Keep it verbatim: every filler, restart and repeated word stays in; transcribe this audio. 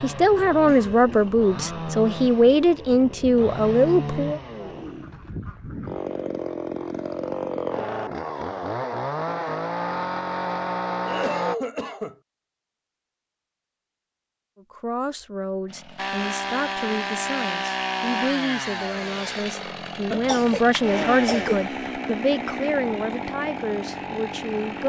He still had on his rubber boots, so he waded into a little pool. Crossroads, and he stopped to read the signs. "Be busy," said the rhinoceros, and he went on brushing as hard as he could. The big clearing where the tigers were chewing gum.